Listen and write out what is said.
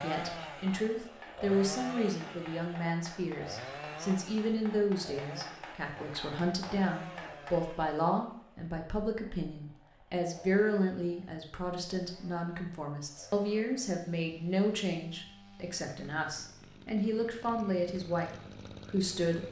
Yet, in truth, there was some reason for the young man's fears, since even in those days Catholics were hunted down, both by law and by public opinion, as virulently as Protestant Nonconformists. 12 years have made no change, except in us, and he looked fondly at his wife, who stood